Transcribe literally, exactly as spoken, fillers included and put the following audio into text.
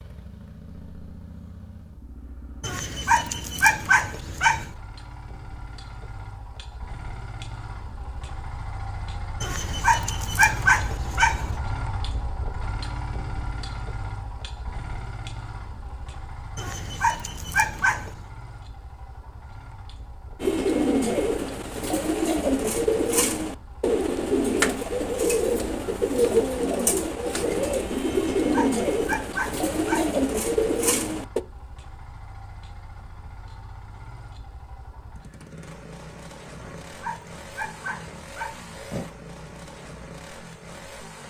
(no speech)